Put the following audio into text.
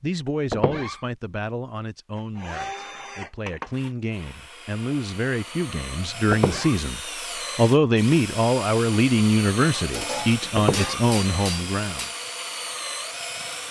These boys always fight the battle on its own merits. They play a clean game and lose very few games during the season, although they meet all our leading universities, each on its own home ground.